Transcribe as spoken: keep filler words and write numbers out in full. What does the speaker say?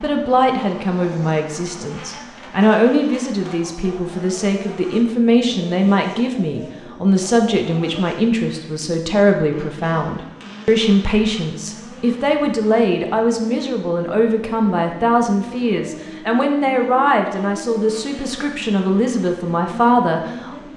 But a blight had come over my existence, and I only visited these people for the sake of the information they might give me on the subject in which my interest was so terribly profound. Irish impatience. If they were delayed, I was miserable and overcome by a thousand fears, and when they arrived and I saw the superscription of Elizabeth or my father,